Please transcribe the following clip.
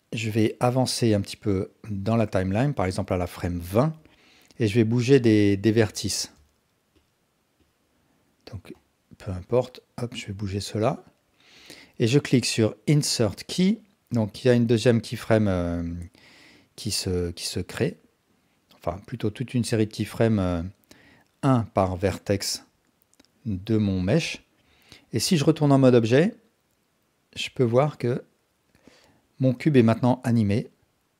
je vais avancer un petit peu dans la timeline, par exemple à la frame 20, et je vais bouger des vertices. Donc, peu importe, hop, je vais bouger cela. Et je clique sur Insert Key. Donc, il y a une deuxième keyframe qui se crée. Enfin, plutôt toute une série de keyframes, 1 par vertex de mon mesh. Et si je retourne en mode objet, je peux voir que mon cube est maintenant animé.